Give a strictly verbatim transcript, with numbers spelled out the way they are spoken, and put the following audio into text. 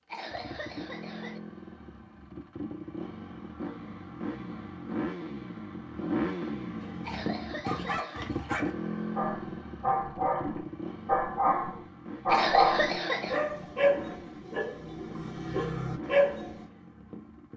(no speech)